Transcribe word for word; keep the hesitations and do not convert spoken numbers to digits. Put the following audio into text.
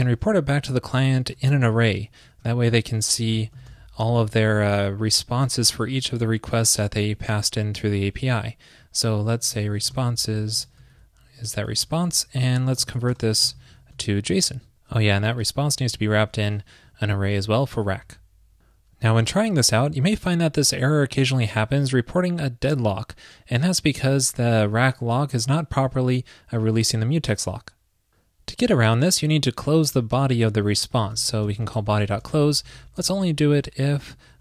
and report it back to the client in an array. That way they can see all of their uh, responses for each of the requests that they passed in through the A P I. So let's say responses is that response, and let's convert this to JSON. Oh yeah, and that response needs to be wrapped in an array as well for rack. Now when trying this out, you may find that this error occasionally happens reporting a deadlock, and that's because the rack lock is not properly uh, releasing the mutex lock. To get around this, you need to close the body of the response. So we can call body.close. Let's only do it if